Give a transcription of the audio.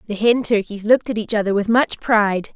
The hen turkeys looked at each other with much pride.